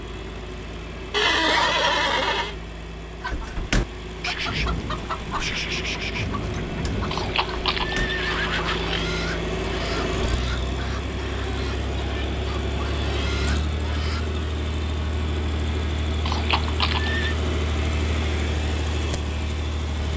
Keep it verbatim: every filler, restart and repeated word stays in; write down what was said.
(no speech)